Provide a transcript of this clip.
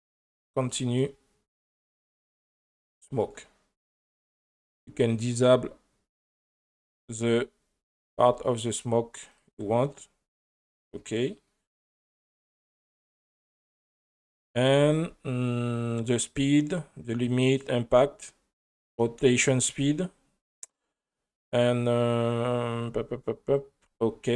continue, smoke. You can disable the part of the smoke you want. Okay. And the speed, the limit, impact, rotation speed, and okay.